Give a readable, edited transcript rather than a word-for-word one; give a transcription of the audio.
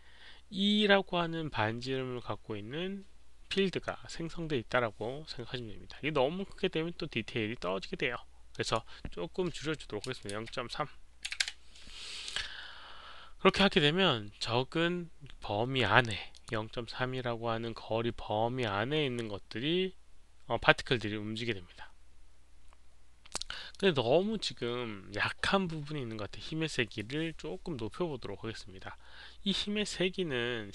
E라고 하는 반지름을 갖고 있는 필드가 생성되어 있다라고 생각하시면 됩니다. 이게 너무 크게 되면 또 디테일이 떨어지게 돼요. 그래서 조금 줄여주도록 하겠습니다. 0.3. 그렇게 하게 되면 적은 범위 안에 0.3이라고 하는 거리 범위 안에 있는 것들이 파티클들이 움직이게 됩니다. 근데 너무 지금 약한 부분이 있는 것 같아요. 힘의 세기를 조금 높여보도록 하겠습니다. 이 힘의 세기는